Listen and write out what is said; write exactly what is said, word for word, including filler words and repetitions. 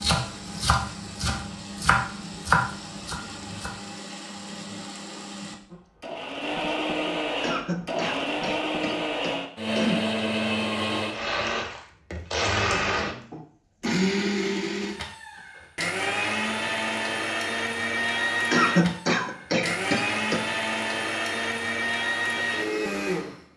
(no speech)